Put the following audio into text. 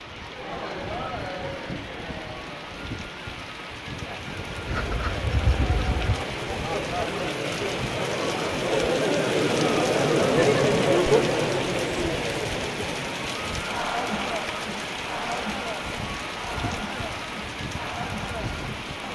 (no speech)